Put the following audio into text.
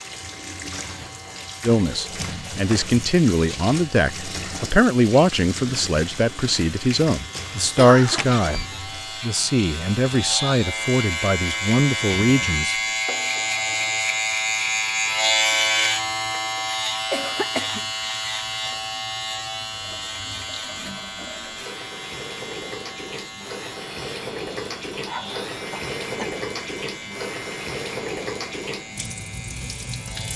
illness, and is continually on the deck, apparently watching for the sledge that preceded his own. The starry sky, the sea, and every sight afforded by these wonderful regions